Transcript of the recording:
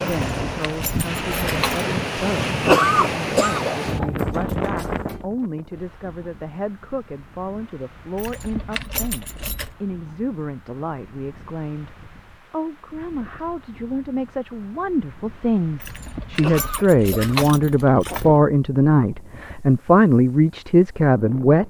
Again, controls to rush back, only to discover that the head cook had fallen to the floor in a faint. In exuberant delight, we exclaimed, "Oh, Grandma, how did you learn to make such wonderful things?" She had strayed and wandered about far into the night, and finally reached his cabin, wet